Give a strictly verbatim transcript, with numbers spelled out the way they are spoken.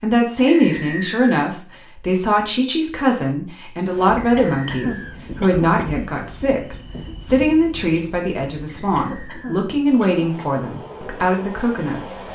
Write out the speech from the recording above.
And that same evening, sure enough, they saw Chi-Chi's cousin and a lot of other monkeys, who had not yet got sick, sitting in the trees by the edge of the swamp, looking and waiting for them out of the coconuts.